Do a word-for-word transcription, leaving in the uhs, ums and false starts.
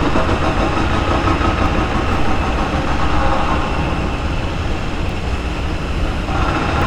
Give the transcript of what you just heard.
(no speech)